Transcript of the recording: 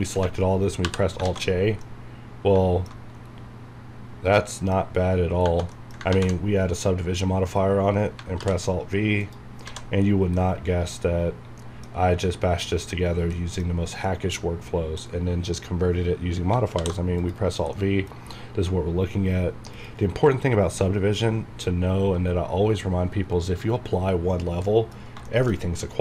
we selected all this and we pressed Alt-J. Well, that's not bad at all. I mean, we add a subdivision modifier on it and press Alt-V, and you would not guess that I just bashed this together using the most hackish workflows and then just converted it using modifiers. I mean, we press Alt-V. This is what we're looking at. The important thing about subdivision to know, and that I always remind people, is if you apply one level, everything's a